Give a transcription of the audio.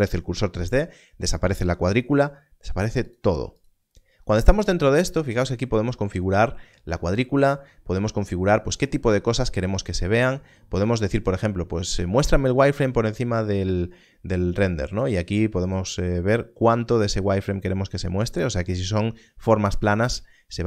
Desaparece el cursor 3D, desaparece la cuadrícula, desaparece todo. Cuando estamos dentro de esto, fijaos que aquí podemos configurar la cuadrícula, podemos configurar pues qué tipo de cosas queremos que se vean, podemos decir, por ejemplo, pues muéstrame el wireframe por encima del render, ¿no? Y aquí podemos ver cuánto de ese wireframe queremos que se muestre, o sea que si son formas planas se va